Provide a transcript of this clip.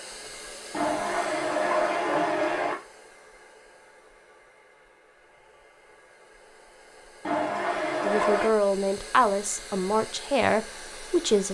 A little girl named Alice, a March Hare, which is